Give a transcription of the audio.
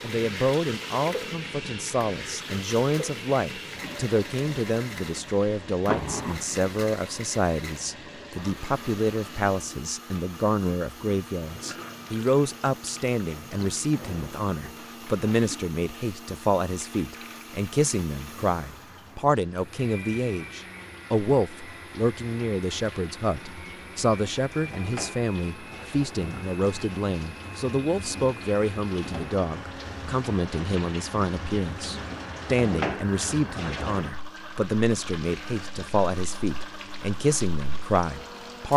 And they abode in all comfort and solace and joyance of life, till there came to them the destroyer of delights and severer of societies, the depopulator of palaces and the garnerer of graveyards. He rose up standing and received him with honor. But the minister made haste to fall at his feet, and kissing them cried, "Pardon, O king of the age." A wolf, lurking near the shepherd's hut, saw the shepherd and his family feasting on a roasted lamb. So the wolf spoke very humbly to the dog, complimenting him on his fine appearance, standing and received him with honor. But the minister made haste to fall at his feet, and kissing them cried,